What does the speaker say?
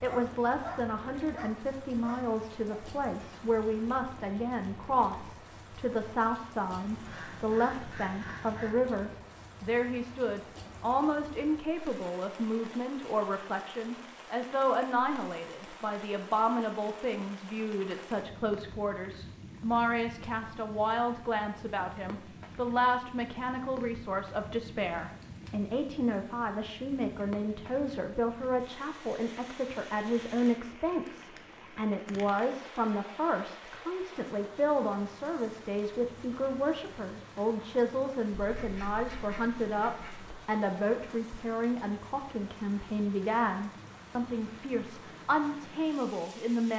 It was less than 150 miles to the place where we must again cross to the south side, the left bank of the river. There he stood, almost incapable of movement or reflection, as though annihilated by the abominable things viewed at such close quarters. Marius cast a wild glance about him, the last mechanical resource of despair. In 1805, a shoemaker named Tozer built her a chapel in Exeter at his own expense, and it was, from the first, constantly filled on service days with eager worshippers. Old chisels and broken knives were hunted up, and a boat repairing and caulking campaign began. Something fierce, untamable in the